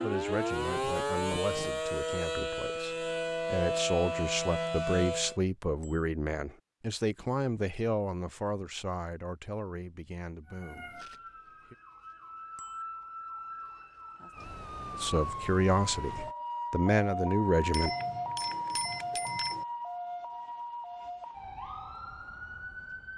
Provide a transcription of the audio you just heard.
put his regiment unmolested to a camping place, and its soldiers slept the brave sleep of wearied men. As they climbed the hill on the farther side, artillery began to boom. It's of curiosity. The men of the new regiment